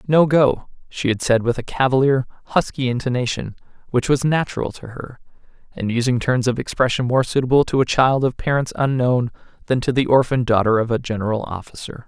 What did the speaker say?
"No go," she had said with a cavalier, husky intonation, which was natural to her, and using turns of expression more suitable to a child of parents unknown than to the orphaned daughter of a general officer.